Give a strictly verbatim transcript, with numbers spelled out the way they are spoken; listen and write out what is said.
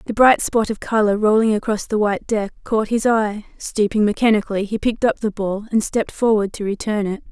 The bright spot of colour rolling across the white deck caught his eye. Stooping mechanically, he picked up the ball and stepped forward to return it.